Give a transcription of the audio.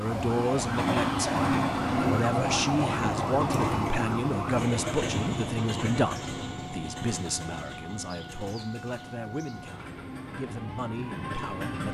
doors and neglects. Whenever she has wanted a companion or governess butcher, the thing has been done. These business Americans, I am told, neglect their womenkind, give them money and power,